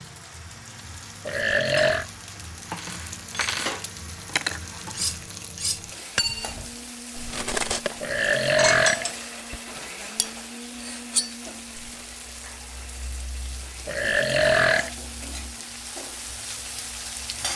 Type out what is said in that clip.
(no speech)